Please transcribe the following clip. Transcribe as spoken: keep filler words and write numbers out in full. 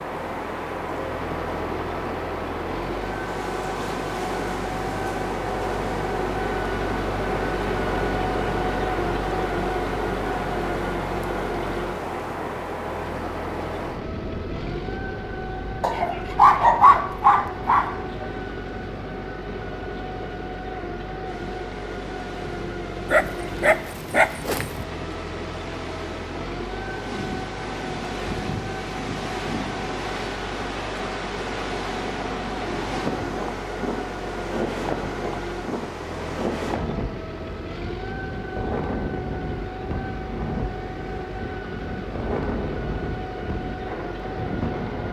(no speech)